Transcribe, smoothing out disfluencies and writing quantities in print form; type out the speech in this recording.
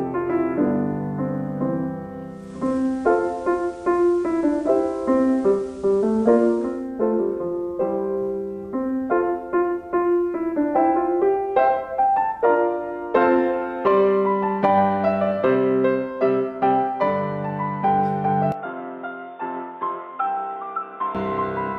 (no speech)